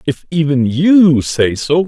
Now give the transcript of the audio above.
if even you say so.